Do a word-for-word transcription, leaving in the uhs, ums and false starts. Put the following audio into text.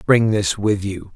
Bring this with you.